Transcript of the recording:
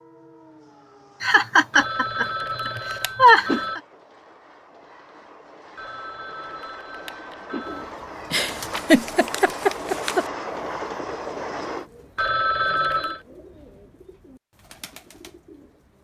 (no speech)